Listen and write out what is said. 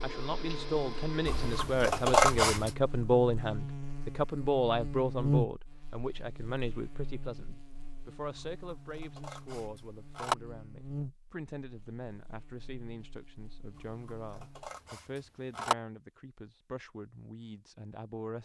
I shall not be installed 10 minutes in the square at Tabatinga with my cup and ball in hand. The cup and ball I have brought on board, and which I can manage with pretty pleasant. Before a circle of braves and squaws will have formed around me. The superintendent of the men, after receiving the instructions of Joam Garral, had first cleared the ground of the creepers, brushwood, weeds, and arborescence.